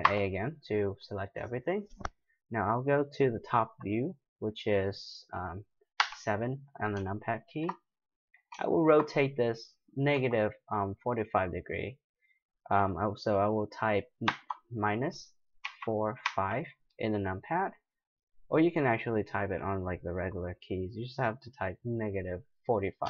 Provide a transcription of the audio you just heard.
A again to select everything. Now I'll go to the top view, which is 7 on the numpad key. I will rotate this negative 45 degree. So I will type -45 in the numpad, or you can actually type it on like the regular keys. You just have to type -45.